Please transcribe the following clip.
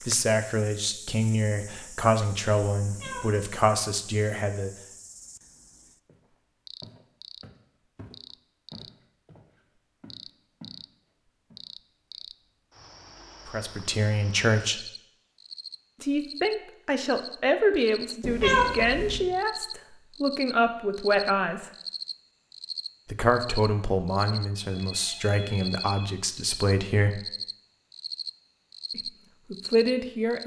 This sacrilege came near causing trouble and would have cost us dear had the Presbyterian Church. "Do you think I shall ever be able to do it again?" she asked, looking up with wet eyes. The carved totem pole monuments are the most striking of the objects displayed here. We flitted here